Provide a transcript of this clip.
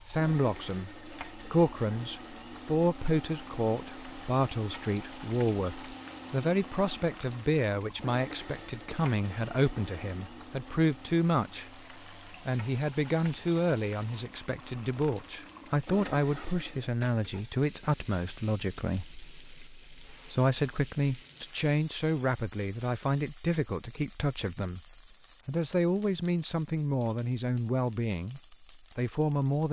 Sam Bloxham, Corcoran's, 4 Potters Court, Bartle Street, Walworth. The very prospect of beer which my expected coming had opened to him had proved too much, and he had begun too early on his expected debauch. I thought I would push his analogy to its utmost logically. So I said quickly, "It's changed so rapidly that I find it difficult to keep touch of them, and as they always mean something more than his own well-being, they form a more